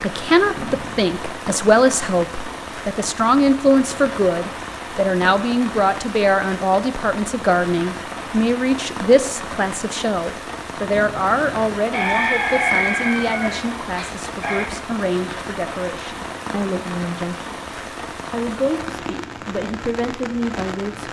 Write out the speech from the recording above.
I cannot but think, as well as hope, that the strong influence for good that are now being brought to bear on all departments of gardening may reach this class of show, for there are already more hopeful signs in the admission of classes for groups arranged for decoration. I looked at him. I was going to speak, but he prevented me by way of